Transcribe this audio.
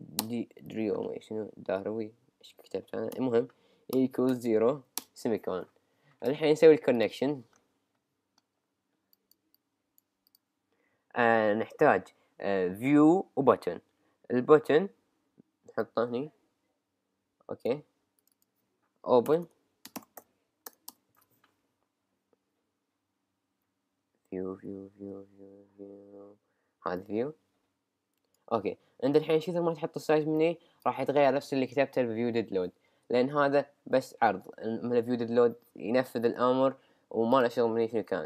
دريو شنو داروي ايش كتبت انا. المهم equals 0 سيميكون. الحين نسوي الكونكشن. نحتاج view وبutton. البutton نحطه هني اوكي open view هذا view اوكي. عند الحين كثر ما تحط السايز مني راح يتغير نفس اللي كتبته الفيو ديد لود، لان هذا بس عرض. الفيو ديد لود ينفذ الامر وما له شغل مني شنو كان.